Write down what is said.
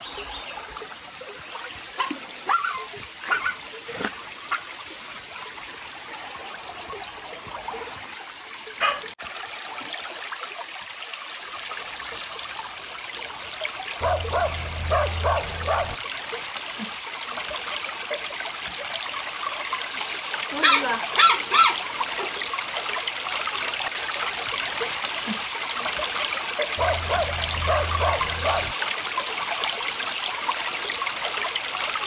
(no speech)